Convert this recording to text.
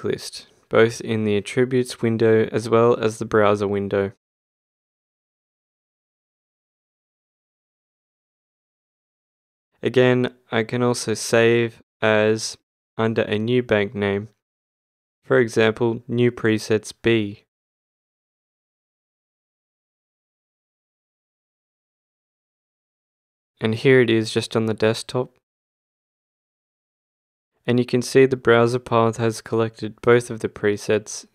list, both in the attributes window as well as the browser window. Again, I can also save as under a new bank name. For example, new presets B. And here it is just on the desktop. And you can see the browser path has collected both of the presets